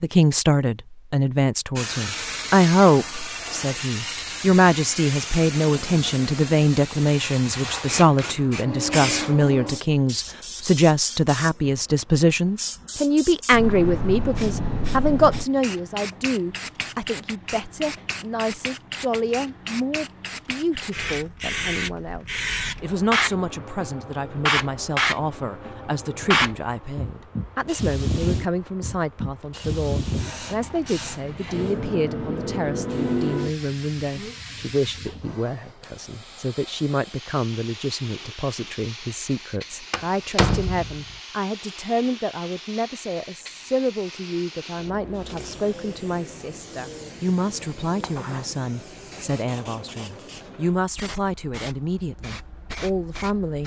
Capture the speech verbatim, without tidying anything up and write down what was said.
The king started and advanced towards her. "I hope," said he, "your majesty has paid no attention to the vain declamations which the solitude and disgust familiar to kings suggest to the happiest dispositions?" "Can you be angry with me because, having got to know you as I do, I think you better, nicer, jollier, more beautiful than anyone else?" "It was not so much a present that I permitted myself to offer as the tribute I paid." At this moment they were coming from a side path onto the lawn, and as they did so, the Dean appeared upon the terrace through the deanery room window. She wished that he were her cousin, so that she might become the legitimate depository of his secrets. "I trust in heaven. I had determined that I would never say a syllable to you that I might not have spoken to my sister." "You must reply to it, my son," said Anne of Austria. "You must reply to it, and immediately." All the family,